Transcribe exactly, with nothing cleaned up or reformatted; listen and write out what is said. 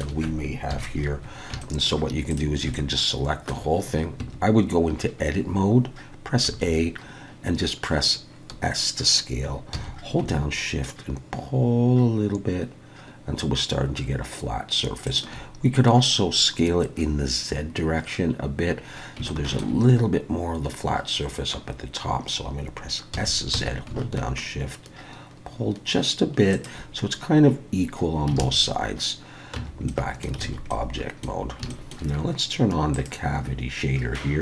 that we may have here. And so what you can do is you can just select the whole thing. I would go into edit mode, press A, and just press S to scale. Hold down shift and pull a little bit until we're starting to get a flat surface. We could also scale it in the Z direction a bit, so there's a little bit more of the flat surface up at the top. So I'm going to press S Z, hold down shift, pull just a bit, so it's kind of equal on both sides. Back into object mode. Now let's turn on the cavity shader here.